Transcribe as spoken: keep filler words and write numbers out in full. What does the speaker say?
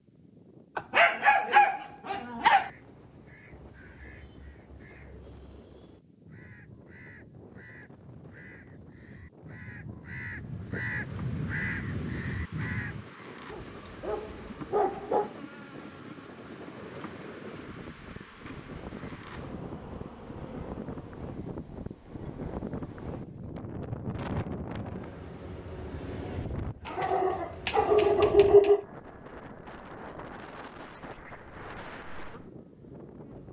(no speech)